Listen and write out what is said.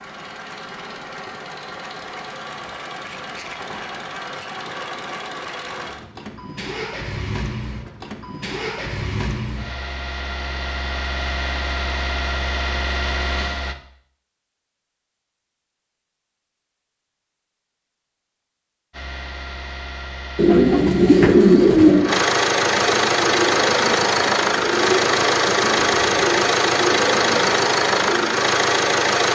(no speech)